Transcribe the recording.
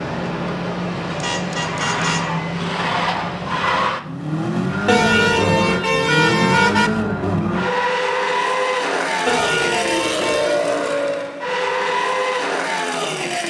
(no speech)